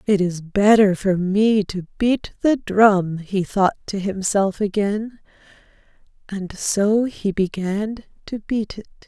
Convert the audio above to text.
"It is better for me to beat the drum," he thought to himself again, and so he began to beat it.